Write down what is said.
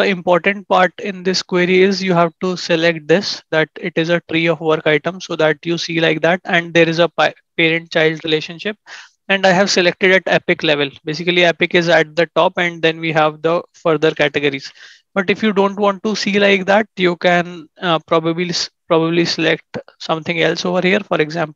the important part in this query is you have to select this, that it is a tree of work items, so that you see like that, and there is a parent-child relationship. And I have selected at epic level. Basically, epic is at the top, and then we have the further categories. But if you don't want to see like that, you can probably select something else over here. For example,